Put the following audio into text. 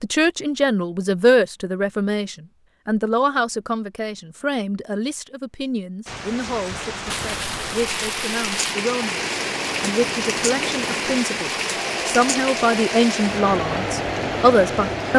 The Church in general was averse to the Reformation, and the Lower House of Convocation framed a list of opinions in the Hall 67, which they pronounced erroneous, and which was a collection of principles, some held by the ancient Lollards, others by